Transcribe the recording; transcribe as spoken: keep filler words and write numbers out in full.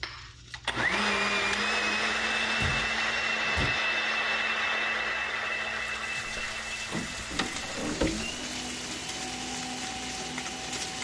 (no speech)